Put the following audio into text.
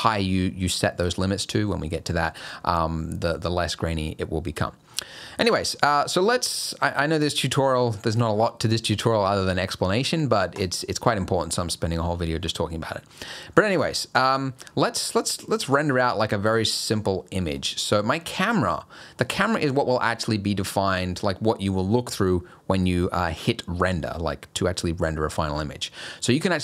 higher you set those limits to when we get to that, the less grainy it will become. Anyways, so I know this tutorial, there's not a lot to this tutorial other than explanation, but it's quite important, so I'm spending a whole video just talking about it. But anyways, let's render out like a very simple image. So my camera, the camera is what will actually be defined, like what you will look through when you hit render, like to actually render a final image. So you can actually